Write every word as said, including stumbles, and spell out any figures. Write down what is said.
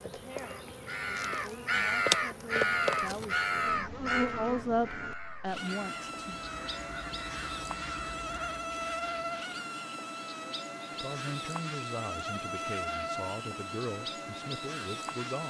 All's up at once. Tarzan turned his eyes into the cave and saw that the girl and Smith Oldwood were gone.